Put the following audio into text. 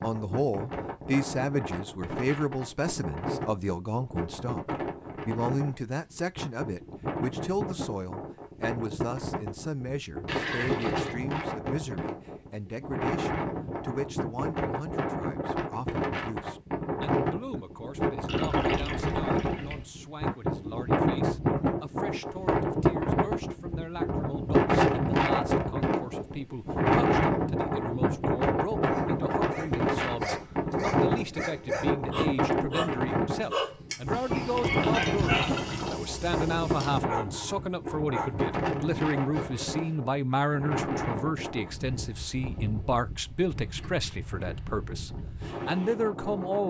On the whole, these savages were favorable specimens of the Algonquin stock, belonging to that section of it which tilled the soil, and was thus in some measure spared the extremes of misery and degradation to which the wandering hunter tribes were often reduced. And Bloom, of course, with his long brown cigar, Lord Swank with his lardy face, a fresh torrent of tears burst from their lachrymal ducts, and the vast concourse of people, crouched to the innermost core, broke into heart-rending sobs, not the least affected being the aged prebendary himself. And round he goes to Bob Burns, that was standing out ahaft him and sucking up for what he could get. The glittering roof is seen by mariners who traverse the extensive sea in barks built expressly for that purpose. And thither come all